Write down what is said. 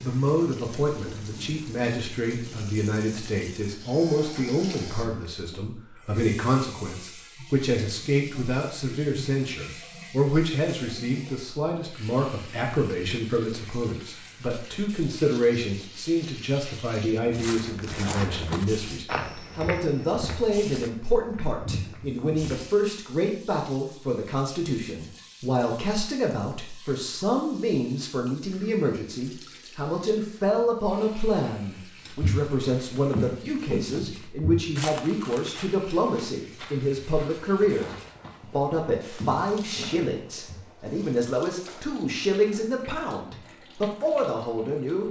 The mode of appointment of the Chief Magistrate of the United States is almost the only part of the system, of any consequence, which has escaped without severe censure, or which has received the slightest mark of approbation from its opponents. But two considerations seem to justify the ideas of the convention in this respect. Hamilton thus played an important part in winning the first great battle for the Constitution. While casting about for some means for meeting the emergency, Hamilton fell upon a plan which represents one of the few cases in which he had recourse to diplomacy in his public career. Bought up at 5 shillings, and even as low as 2 shillings in the pound, before the holder knew